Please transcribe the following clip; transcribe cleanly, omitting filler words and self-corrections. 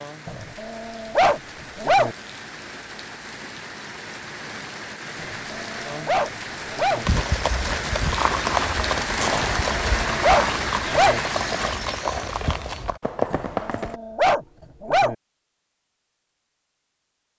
(no speech)